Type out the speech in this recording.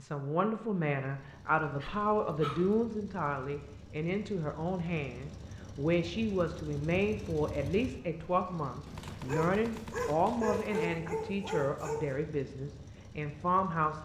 some wonderful manner out of the power of the dunes entirely and into her own hands, where she was to remain for at least a 12th month, learning all Mother and Annie could teach her of dairy business and farmhouse